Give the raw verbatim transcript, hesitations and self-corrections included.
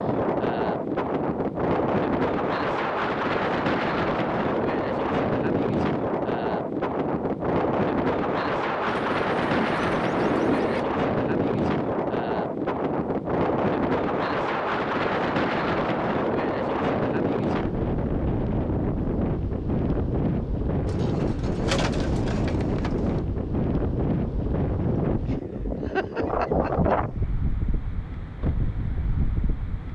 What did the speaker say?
(no speech)